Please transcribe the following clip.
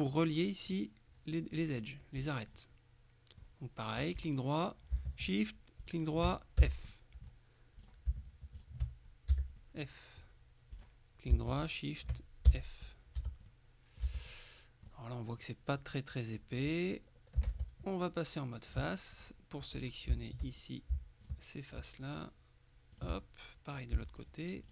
pour relier ici les edges, les arêtes. Donc pareil, clic droit, Shift, clic droit, F. Clic droit, Shift, F. Alors là, on voit que c'est pas très épais. On va passer en mode face pour sélectionner ici ces faces-là. Hop, pareil de l'autre côté.